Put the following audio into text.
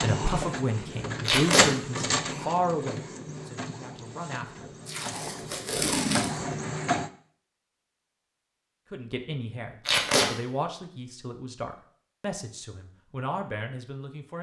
and a puff of wind came, and Blue saw you can see far away, so he began to run after it. Couldn't get any hair, so they watched the geese till it was dark. Message to him, when our bairn has been looking for